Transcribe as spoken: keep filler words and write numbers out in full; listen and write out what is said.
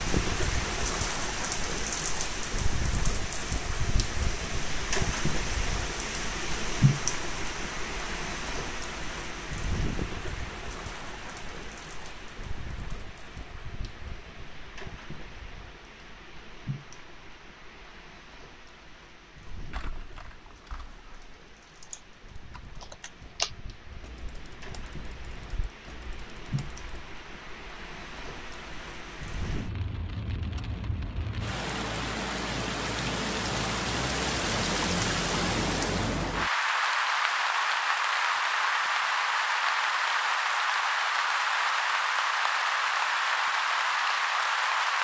(no speech)